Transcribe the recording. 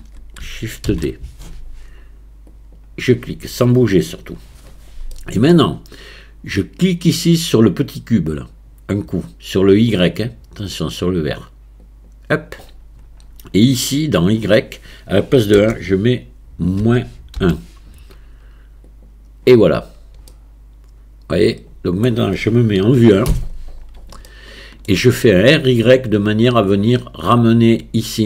Shift D. Je clique sans bouger surtout. Et maintenant, je clique ici sur le petit cube là, un coup, sur le Y, hein, attention sur le vert. Hop. Et ici, dans Y, à la place de 1, je mets -1. Et voilà. Vous voyez, donc maintenant je me mets en vue 1 et je fais un RY de manière à venir ramener ici